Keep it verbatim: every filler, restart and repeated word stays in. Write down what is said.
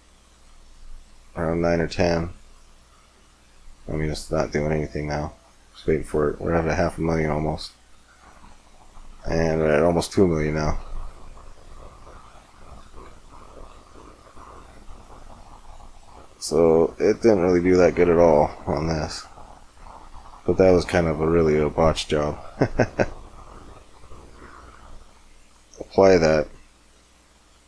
around nine or ten. I mean, it's not doing anything now. Just waiting for it. We're at half a million almost. And we're at almost two million now. So it didn't really do that good at all on this. But that was kind of a really a botch job. Apply that.